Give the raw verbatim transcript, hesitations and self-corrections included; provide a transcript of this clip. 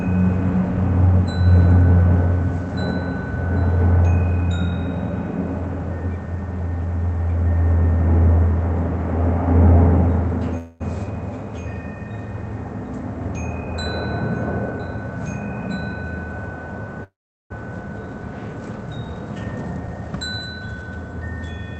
(no speech)